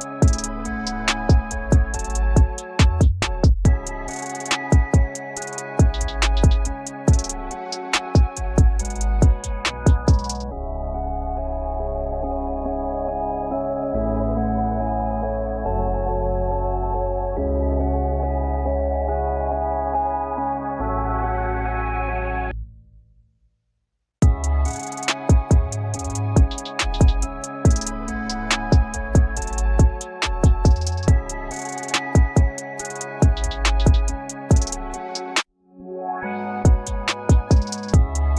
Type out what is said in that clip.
(no speech)